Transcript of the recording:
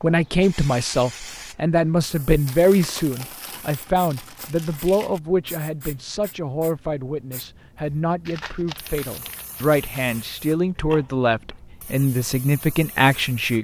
When I came to myself, and that must have been very soon, I found that the blow of which I had been such a horrified witness had not yet proved fatal. Right hand stealing toward the left in the significant action she